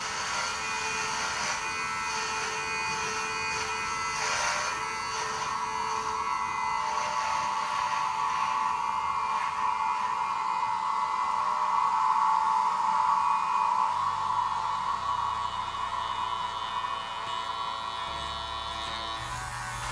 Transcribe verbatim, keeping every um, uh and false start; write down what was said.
(no speech)